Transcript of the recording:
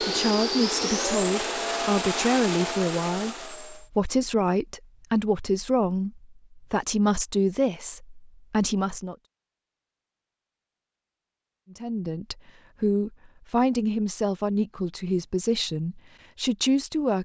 The child needs to be told, arbitrarily for a while, what is right and what is wrong, that he must do this and he must not. The superintendent, who, finding himself unequal to his position, should choose to work